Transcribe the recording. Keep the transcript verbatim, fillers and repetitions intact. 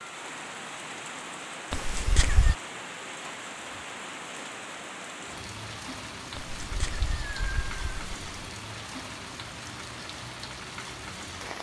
(no speech)